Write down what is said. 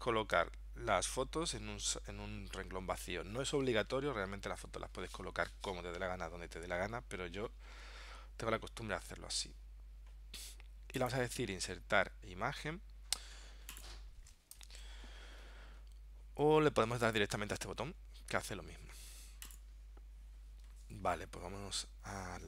colocar las fotos en un renglón vacío. No es obligatorio, realmente las fotos las puedes colocar como te dé la gana, donde te dé la gana, pero yo tengo la costumbre de hacerlo así. Y le vamos a decir insertar imagen, o le podemos dar directamente a este botón que hace lo mismo. Vale, pues vamos a